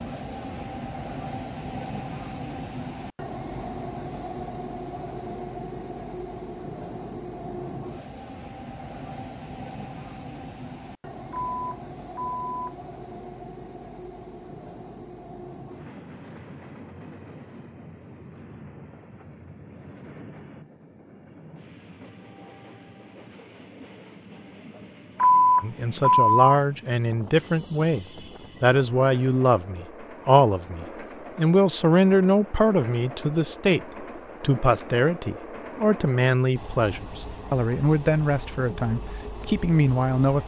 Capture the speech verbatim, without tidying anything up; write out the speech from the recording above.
In such a large and indifferent way. That is why you love me, all of me, and will surrender no part of me to the state, to posterity, or to manly pleasures. And would then rest for a time, keeping meanwhile no